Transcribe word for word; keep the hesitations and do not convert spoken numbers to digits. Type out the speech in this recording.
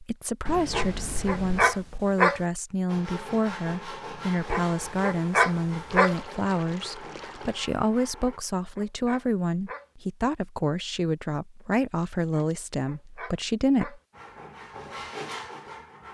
It surprised her to see one so poorly dressed kneeling before her in her palace gardens among the brilliant flowers, but she always spoke softly to everyone. He thought, of course, she would drop right off her lily stem, but she didn't.